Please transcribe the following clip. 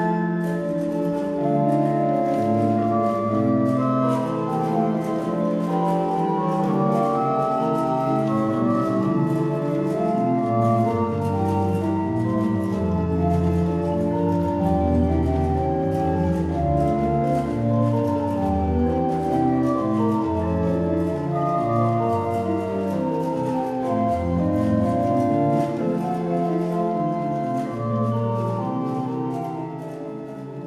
(no speech)